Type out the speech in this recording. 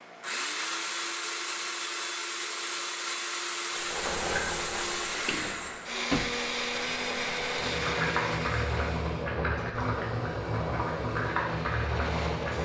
(no speech)